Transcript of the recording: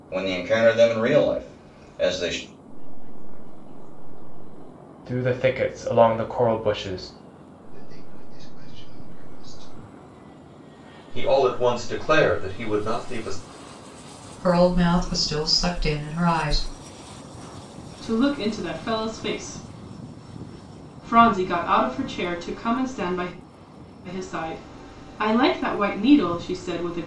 when you encounter them in real life, as they through the thickets along the coral bushes. He all at once declared that he would not leave us. Her old mouth was still sucked in her eyes. To look into that fellow's face. Phronsie got out of her chair to come and stand by his side. "I like that white needle," she said with a